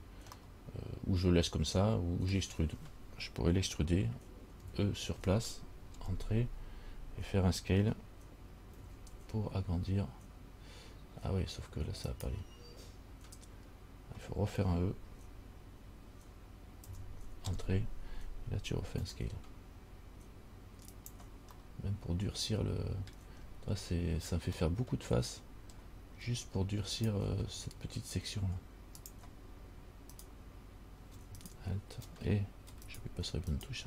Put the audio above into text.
ou je le laisse comme ça, ou j'extrude. Je pourrais l'extruder, sur place, entrer, et faire un scale pour agrandir. Ah oui, sauf que là ça va pas aller. Il faut refaire un E, entrer, et là tu refais un scale. Même pour durcir le... Là, ça me fait faire beaucoup de faces, juste pour durcir cette petite section là. Alt, et j'appuie pas sur les bonnes touches.